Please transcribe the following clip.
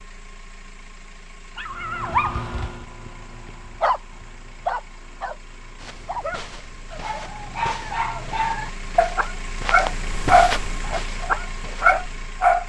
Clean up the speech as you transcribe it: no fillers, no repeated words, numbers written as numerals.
(no speech)